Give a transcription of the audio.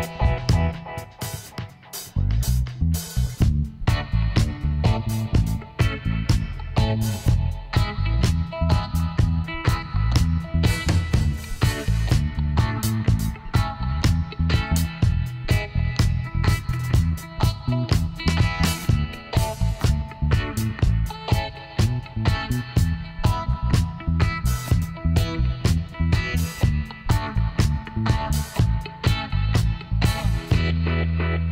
(no speech)